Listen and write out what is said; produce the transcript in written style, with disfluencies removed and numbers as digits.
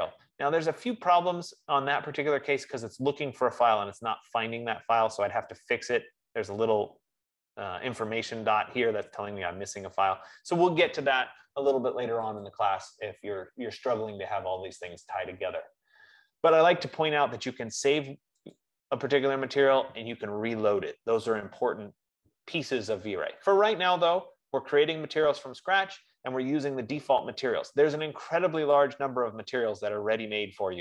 Now there's a few problems on that particular case because it's looking for a file and it's not finding that file. So I'd have to fix it. There's a little information dot here that's telling me I'm missing a file. So we'll get to that a little bit later on in the class if you're struggling to have all these things tie together. But I like to point out that you can save a particular material and you can reload it. Those are important pieces of VRay. For right now though, we're creating materials from scratch and we're using the default materials. There's an incredibly large number of materials that are ready-made for you.